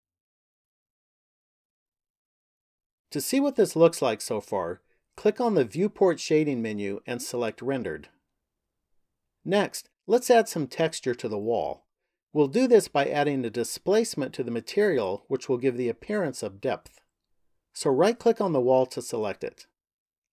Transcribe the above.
To see what this looks like so far, click on the Viewport Shading menu and select Rendered. Next, let's add some texture to the wall. We'll do this by adding a displacement to the material, which will give the appearance of depth. So right-click on the wall to select it.